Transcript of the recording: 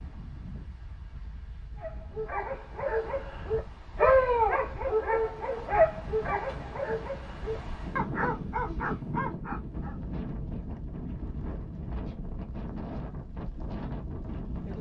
(no speech)